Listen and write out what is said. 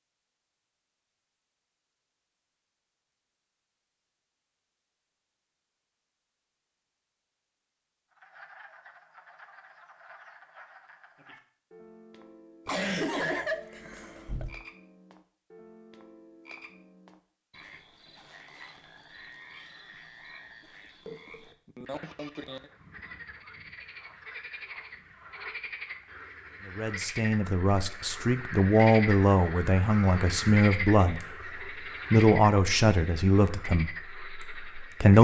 Não compreendo. The red stain of the rust streaked the wall below where they hung like a smear of blood. Little Otto shuddered as he looked at them.